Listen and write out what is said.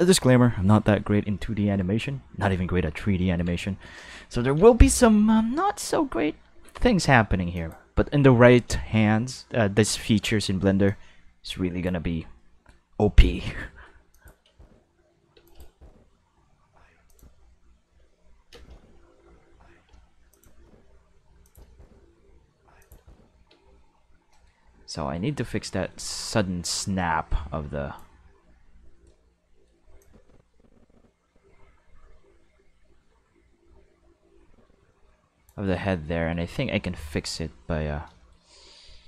A disclaimer, I'm not that great in 2D animation, not even great at 3D animation, so there will be some not so great things happening here. But in the right hands, these features in Blender, it's really gonna be OP. So I need to fix that sudden snap of the... head there, and I think I can fix it by